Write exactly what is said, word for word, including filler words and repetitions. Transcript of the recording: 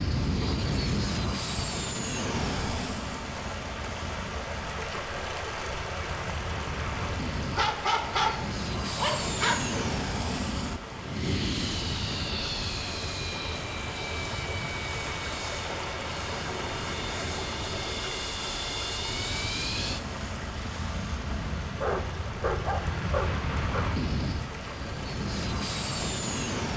(no speech)